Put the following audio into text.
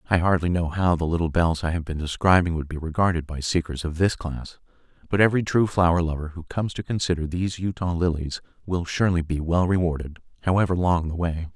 I hardly know how the little bells I have been describing would be regarded by seekers of this class, but every true flower lover who comes to consider these Utah lilies will surely be well rewarded, however long the way.